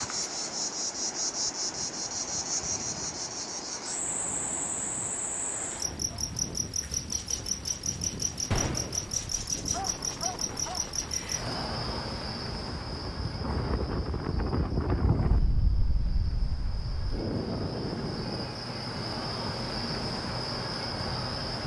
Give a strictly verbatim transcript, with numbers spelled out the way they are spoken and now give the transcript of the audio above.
(no speech)